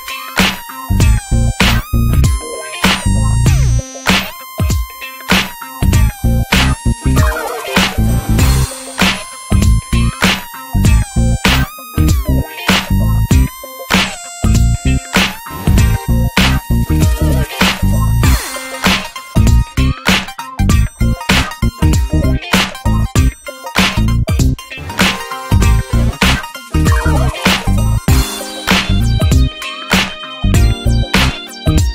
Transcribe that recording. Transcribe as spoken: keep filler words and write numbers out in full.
(no speech)